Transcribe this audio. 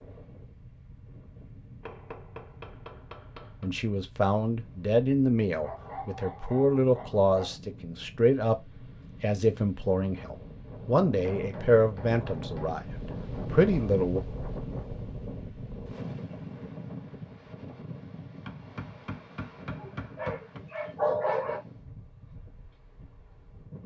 when she was found dead in the meal, with her poor little claws sticking straight up as if imploring help. One day a pair of bantams arrived, pretty little